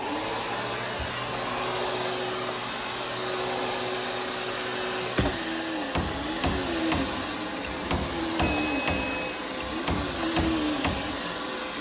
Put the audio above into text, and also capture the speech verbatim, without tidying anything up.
(no speech)